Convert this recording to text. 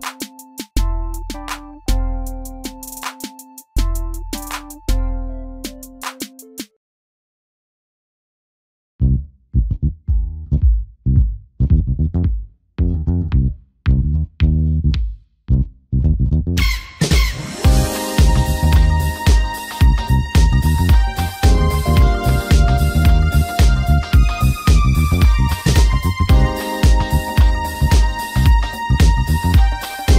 (no speech)